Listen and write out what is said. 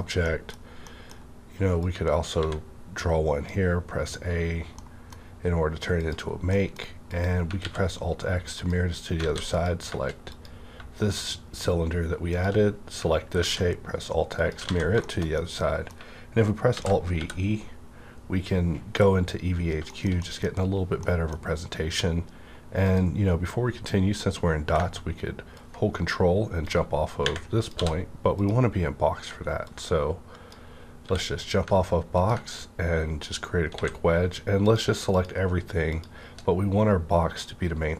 object. You know, we could also draw one here, press A in order to turn it into a make, and we could press Alt X to mirror this to the other side. Select this cylinder that we added, select this shape, press Alt X, mirror it to the other side. And if we press Alt VE, we can go into EVHQ, just getting a little bit better of a presentation. And you know, before we continue, since we're in dots, we could hold Control and jump off of this point, but we want to be in box for that. So let's just jump off of box and just create a quick wedge, and let's just select everything, but we want our box to be the main